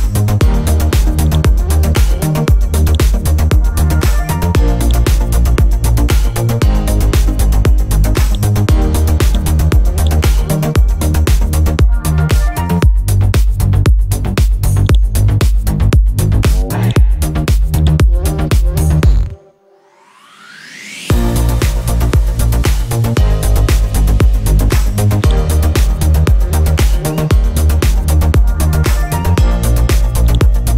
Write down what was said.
(no speech)